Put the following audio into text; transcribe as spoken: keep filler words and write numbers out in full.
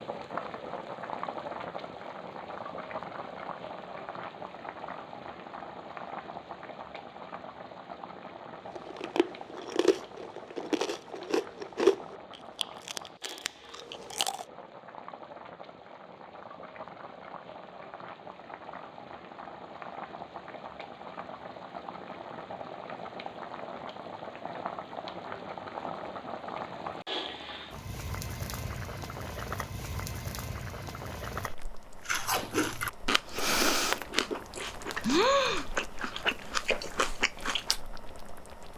(no speech)